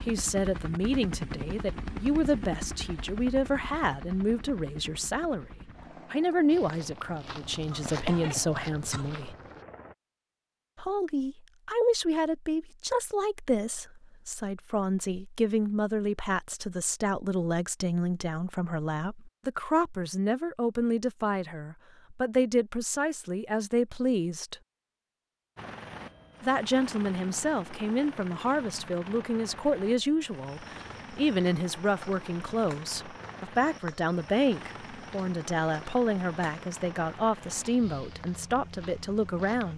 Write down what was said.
He said at the meeting today that you were the best teacher we'd ever had and moved to raise your salary. I never knew Isaac Crowder would change his opinion so handsomely. Polly, I wish we had a baby just like this, sighed Phronsie, giving motherly pats to the stout little legs dangling down from her lap. The Croppers never openly defied her, but they did precisely as they pleased. That gentleman himself came in from the harvest field looking as courtly as usual, even in his rough working clothes. Backward down the bank, warned Adela, pulling her back as they got off the steamboat and stopped a bit to look around.